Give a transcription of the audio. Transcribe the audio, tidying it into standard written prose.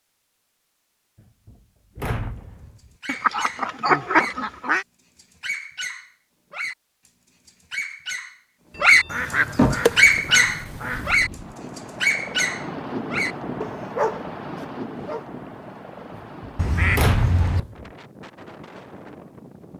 (no speech)